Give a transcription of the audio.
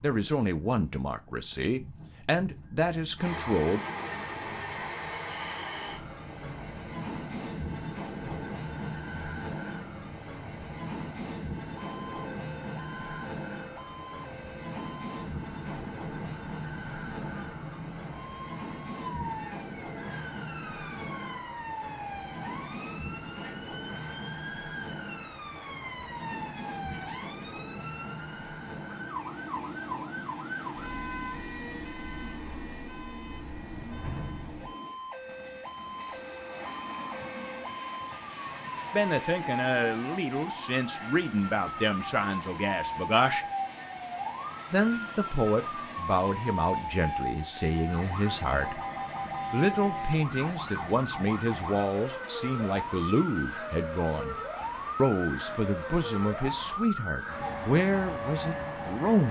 There is only one democracy, and that is controlled Been thinking a little since reading about them signs o' gas, b'gosh. Then the poet bowed him out gently, saying in his heart, little paintings that once made his walls seem like the Louvre had gone. Rose for the bosom of his sweetheart. Where was it groaning?